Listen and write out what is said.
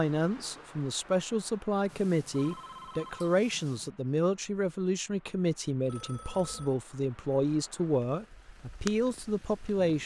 Finance from the Special Supply Committee declarations that the Military Revolutionary Committee made it impossible for the employees to work, appeals to the population